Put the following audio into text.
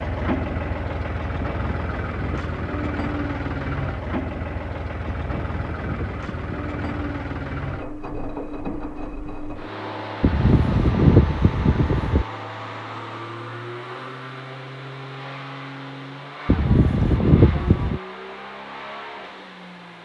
(no speech)